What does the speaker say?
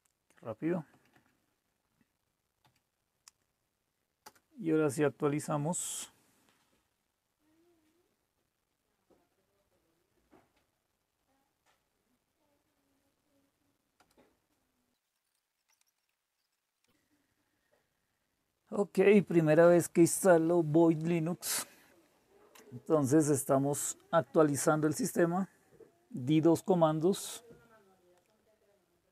Rápido. Y ahora sí actualizamos. Ok, primera vez que instalo Void Linux. Entonces estamos actualizando el sistema. Di 2 comandos.